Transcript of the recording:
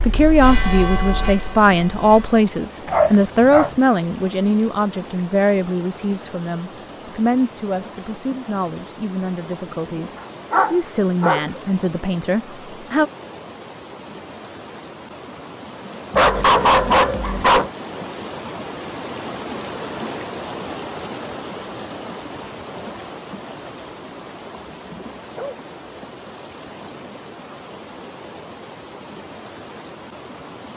The curiosity with which they spy into all places, and the thorough smelling which any new object invariably receives from them, commends to us the pursuit of knowledge even under difficulties. "You silly man," answered the painter. "How